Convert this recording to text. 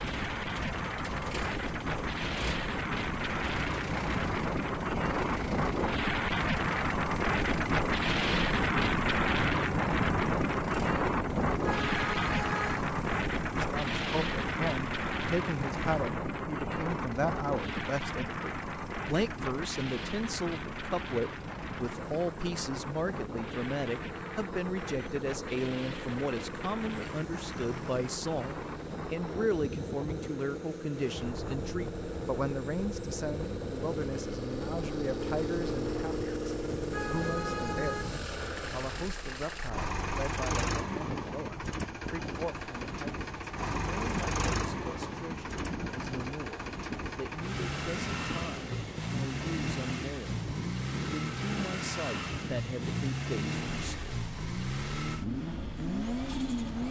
Taking his paddle, he became from that hour the best of the group. Blank verse and the tin-syllable couplet, with all pieces markedly dramatic, have been rejected as alien from what is commonly understood by song, and rarely conforming to lyrical conditions and treatment. But when the rains descend, the wilderness is a menagerie of tigers and tapirs, pumas and bears, while a host of reptiles, led by the heavy-handed gorilla, freak forth from the pipeworks. During that merciless treachery there is no more, that neither present time nor years unveil, than to my sight that heavenly face restored.